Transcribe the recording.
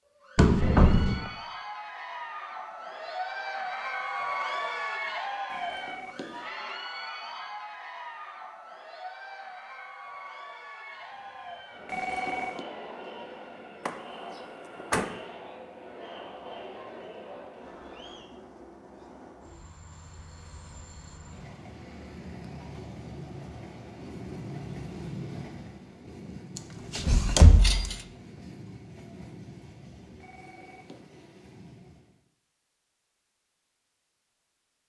(no speech)